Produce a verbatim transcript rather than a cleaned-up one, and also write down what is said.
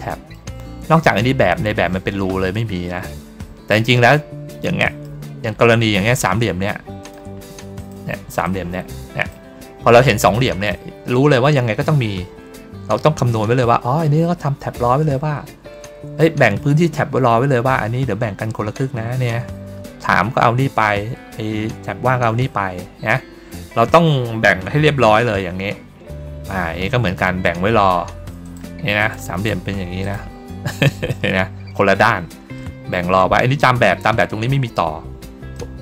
แท็บนอกจากอันนี้แบบในแบบมันเป็นรูเลยไม่มีนะแต่จริงๆแล้วอย่างเงี้ยอย่างกรณีอย่างเงี้ยสามเหลี่ยมเนี้ยเนี่ยสามเหลี่ยมเนี้ยเนี่ยพอเราเห็นสองเหลี่ยมเนี่ยรู้เลยว่ายังไงก็ต้องมีเราต้องคำนวณไว้เลยว่าอ๋ออันนี้ก็ทำแท็บล้อไว้เลยว่าเฮ้ยแบ่งพื้นที่แท็บไว้รอไว้เลยว่าอันนี้เดี๋ยวแบ่งกันคนละครึ่งนะเนี่ยถามก็เอานี่ไปไอ้แท็บว่างก็เอานี่ไปนะเราต้องแบ่งให้เรียบร้อยเลยอย่างนี้อ่านี่ก็เหมือนกันแบ่งไว้รอนี่นะสามเหลี่ยมเป็นอย่างนี้นะ นะคนละด้านแบ่งรอไว้อันนี้ตามแบบตามแบบตรงนี้ไม่มีต่อ